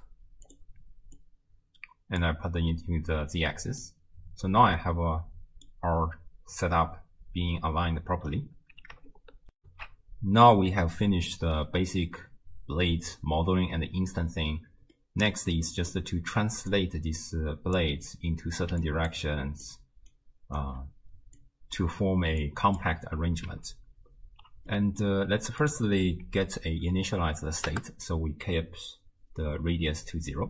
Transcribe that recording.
and I put it into the z-axis. So now I have our setup being aligned properly. Now we have finished the basic blade modeling and instancing. Next is just to translate these blades into certain directions to form a compact arrangement. And let's firstly get a initialized state. So we kept the radius to 0.